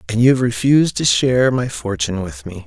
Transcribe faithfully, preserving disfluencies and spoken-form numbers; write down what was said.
and you've refused to share my fortune with me.